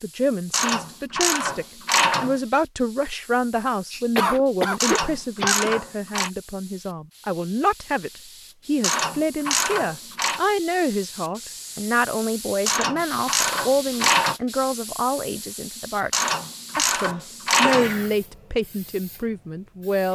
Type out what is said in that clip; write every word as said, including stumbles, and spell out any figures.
The German seized the churn-stick and was about to rush round the house when the Boer woman impressively laid her hand upon his arm. "I will not have it. He has fled in fear. I know his heart." And not only boys, but men also, old and young, and girls of all ages into the barge. Acton, no late patent improvement, well,